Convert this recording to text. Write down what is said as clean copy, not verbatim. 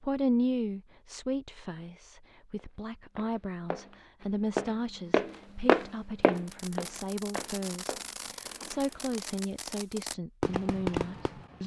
What a new, sweet face, with black eyebrows and the moustaches peeped up at him from her sable furs, so close and yet so distant in the moonlight.